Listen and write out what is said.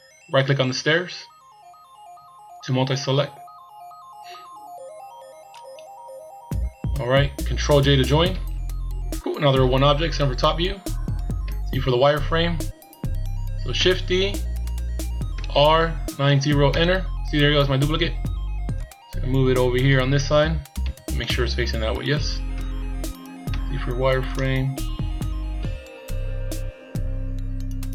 Right click on the stairs to multi-select. Alright, Control J to join. Cool, now there are one object, same for top view. C for the wireframe. So Shift D, R90, enter. See, there goes my duplicate. So I move it over here on this side. Make sure it's facing that way, yes. C for wireframe.